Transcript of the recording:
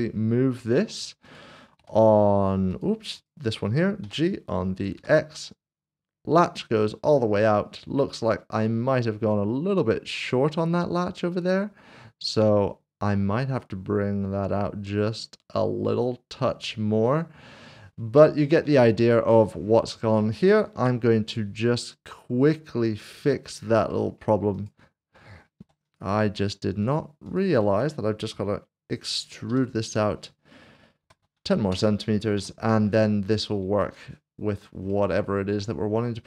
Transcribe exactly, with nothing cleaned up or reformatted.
move this on, oops, this one here, G on the X. Latch goes all the way out. Looks like I might have gone a little bit short on that latch over there. So I might have to bring that out just a little touch more. But you get the idea of what's gone here. I'm going to just quickly fix that little problem. I just did not realize that I've just got to extrude this out ten more centimeters, and then this will work with whatever it is that we're wanting to